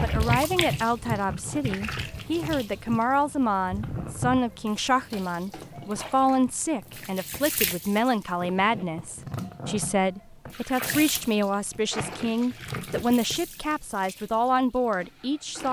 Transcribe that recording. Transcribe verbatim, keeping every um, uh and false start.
But arriving at Al-Tarab city, he heard that Kamar al-Zaman, son of King Shahriman, was fallen sick and afflicted with melancholy madness. She said, "It hath reached me, O auspicious king, that when the ship capsized with all on board, each saw